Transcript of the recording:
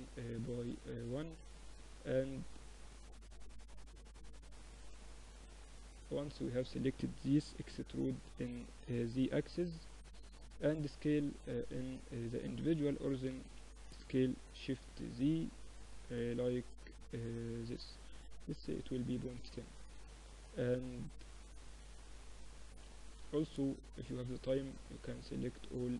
by 1, and once we have selected this, extrude in the axis and scale in the individual origin scale, shift Z like this. Let's say it will be 0.10. And also if you have the time, you can select all